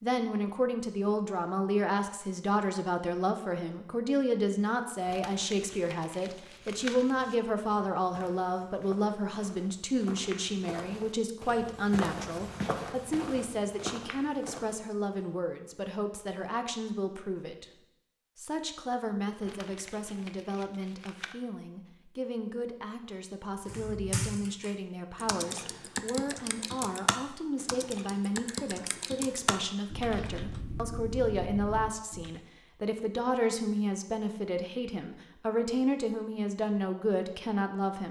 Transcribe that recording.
Then, when according to the old drama, Lear asks his daughters about their love for him, Cordelia does not say, as Shakespeare has it, that she will not give her father all her love, but will love her husband too should she marry, which is quite unnatural, but simply says that she cannot express her love in words, but hopes that her actions will prove it. Such clever methods of expressing the development of feeling, giving good actors the possibility of demonstrating their powers, were and are often mistaken by many critics for the expression of character. Tells Cordelia in the last scene that if the daughters whom he has benefited hate him, a retainer to whom he has done no good cannot love him.